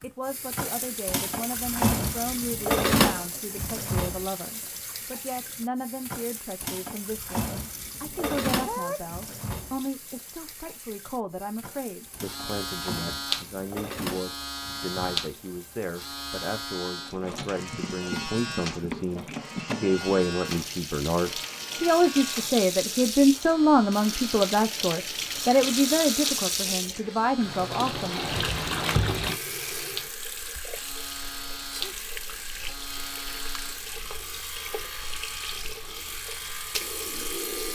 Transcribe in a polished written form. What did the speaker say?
It was but the other day that one of them had thrown rudely to the ground through the treachery of a lover. But yet none of them feared treachery from this woman. I can go get up now, Belle. Only it's so frightfully cold that I'm afraid. Miss Clancy Jeanette, as I knew she was, denied that he was there, but afterwards, when I threatened to bring the police onto the scene, she gave way and let me see Bernard. He always used to say that he had been so long among people of that sort that it would be very difficult for him to divide himself off from them.